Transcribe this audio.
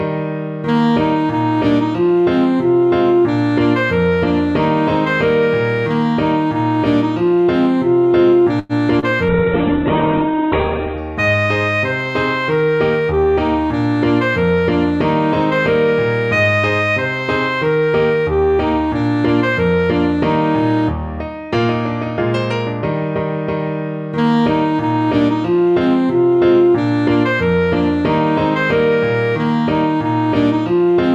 (no speech)